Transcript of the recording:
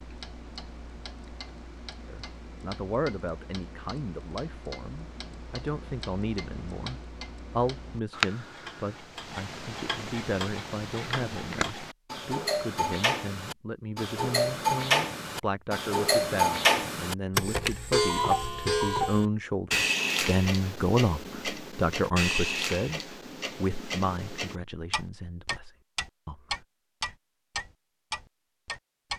Not a word about any kind of life form. I don't think I'll need him anymore. I'll miss him, but I think it would be better if I don't have him now. Be good to him and let me visit him once in a while. Black Doctor lifted Baz, and then lifted Fuzzy up to his own shoulder. Then go along, Dr. Arnquist said, with my congratulations and blessing.